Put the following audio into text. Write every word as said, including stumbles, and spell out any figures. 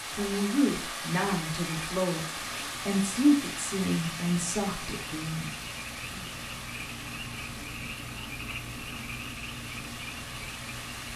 For the roof nigh to the floor, and sleep it seemed, and soft it being.